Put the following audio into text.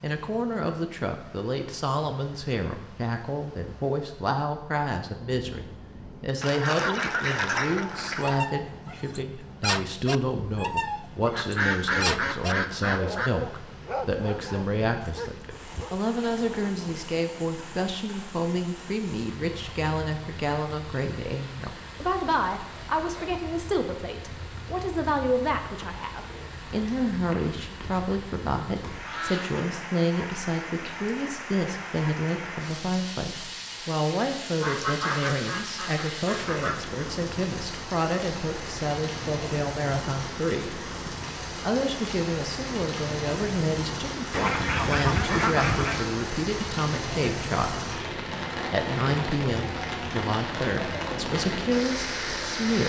In a corner of the truck the late Solomon's harem cackled and voiced loud cries of misery as they huddled in the rude slatted shipping. Now we still don't know what's in those eggs or Aunt Sally's milk that makes them react this way. 11 other Guernseys gave forth gushing, foaming, cream-mead, rich gallon after gallon of grade A milk. By the by, I was forgetting the silver plate. What is the value of that which I have? In her hurry, she probably forgot it, said Joyce, laying it beside the curious disc they had lent from the fireplace. While white-coated veterinarians, agricultural experts, and chemists prodded and poked Sally's Cloverdale Marathon 3, others were giving a similar going-over to Hetty's chicken farm when she drafted the repeated atomic cave shot at 9 p.m. July 3rd. This was a careless, surreal